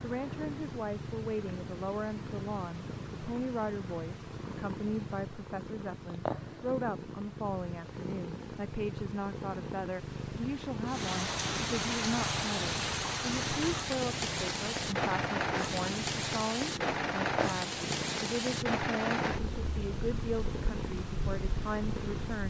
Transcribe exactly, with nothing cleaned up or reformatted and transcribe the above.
The rancher and his wife were waiting at the lower end of the lawn as the Pony Rider Boys, accompanied by Professor Zepplin, rode up on the following afternoon. "My page has not got a feather, and you shall have one, because he was not saddled. Will you please coil up the coat-rope and fasten it to the horn, Mister Stallings?" asked Tad, as it had been planned that he should see a good deal of the country before it had time to return